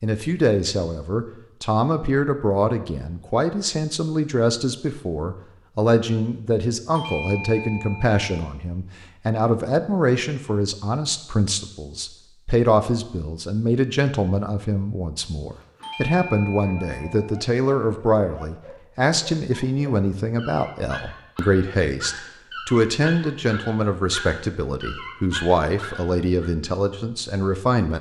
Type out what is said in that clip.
In a few days, however, Tom appeared abroad again, quite as handsomely dressed as before, alleging that his uncle had taken compassion on him, and out of admiration for his honest principles, paid off his bills and made a gentleman of him once more. It happened one day that the tailor of Brierley asked him if he knew anything about L. in great haste, to attend a gentleman of respectability, whose wife, a lady of intelligence and refinement,